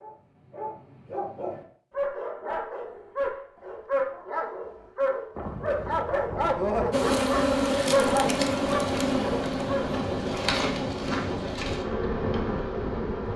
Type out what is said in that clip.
(no speech)